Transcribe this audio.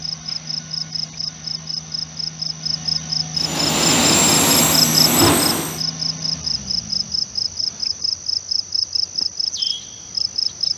(no speech)